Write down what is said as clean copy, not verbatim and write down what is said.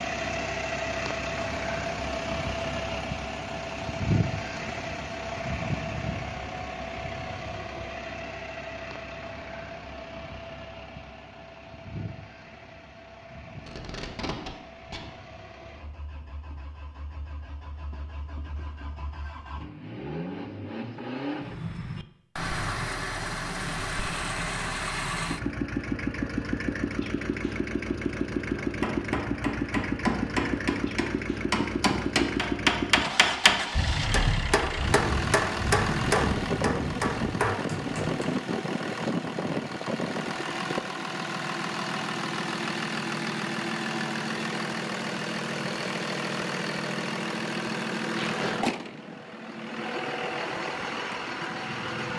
(no speech)